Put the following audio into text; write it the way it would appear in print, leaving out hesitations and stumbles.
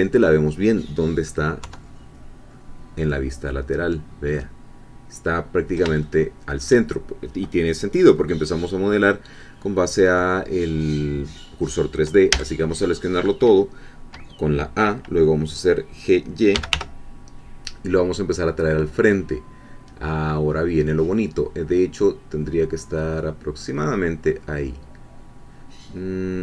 La vemos bien. ¿Dónde está? En la vista lateral. Vea, está prácticamente al centro y tiene sentido porque empezamos a modelar con base a el cursor 3D, así que vamos a seleccionarlo todo con la A, luego vamos a hacer GY y lo vamos a empezar a traer al frente. Ahora viene lo bonito, de hecho tendría que estar aproximadamente ahí.